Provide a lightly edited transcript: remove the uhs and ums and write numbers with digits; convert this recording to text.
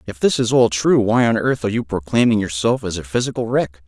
If this is all true, why on earth are you proclaiming yourself as a physical wreck?